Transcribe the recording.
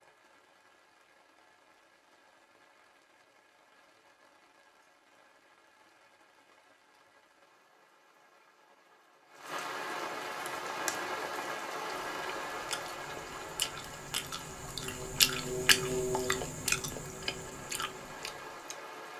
(no speech)